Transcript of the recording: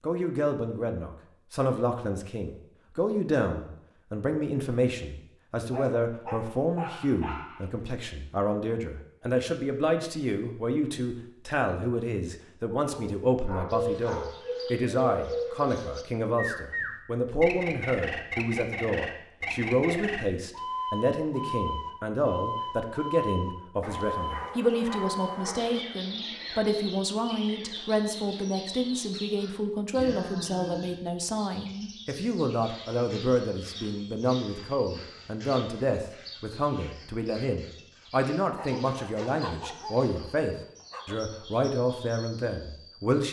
Go you Gelban Grednach, son of Lachlan's king, go you down, and bring me information as to whether her former hue and complexion are on Deirdre, and I should be obliged to you were you to tell who it is that wants me to open my bothy door. It is I, Connachar, King of Ulster. When the poor woman heard who was at the door, she rose with haste and let in the king and all that could get in of his retinue. He believed he was not mistaken, but if he was right, Ransford the next instant regained full control of himself and made no sign. If you will not allow the bird that has been benumbed with cold and done to death with hunger to be let in, I do not think much of your language or your faith. Right off there and then. Will she